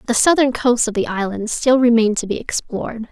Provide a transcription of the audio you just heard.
The southern coast of the island still remained to be explored.